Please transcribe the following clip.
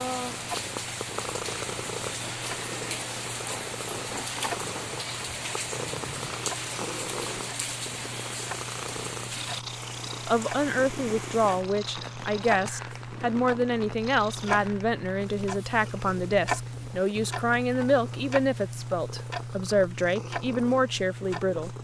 Of unearthly withdrawal which, I guessed, had more than anything else maddened Ventnor into his attack upon the disc. "No use crying in the milk, even if it's spilt," observed Drake, even more cheerfully brittle.